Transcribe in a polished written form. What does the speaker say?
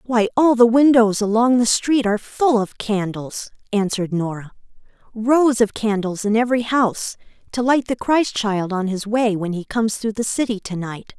"Why, all the windows along the street are full of candles," answered Nora. "Rows of candles in every house, to light the Christ child on his way when he comes through the city tonight."